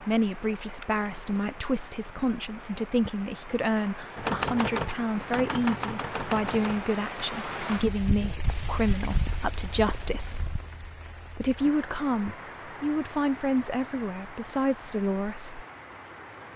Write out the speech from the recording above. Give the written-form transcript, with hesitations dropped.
Many a briefless barrister might twist his conscience into thinking that he could earn £100 very easily by doing a good action and giving me, criminal, up to justice. But if you would come, you would find friends everywhere besides Dolores.